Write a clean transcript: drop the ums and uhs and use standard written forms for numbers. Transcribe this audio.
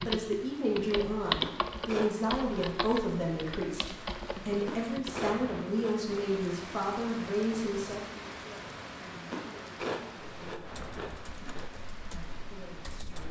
But as the evening drew on, the anxiety of both of them increased, and every sound of wheels made his father raise himself in the bed and peer deeply into the dark and feel the strange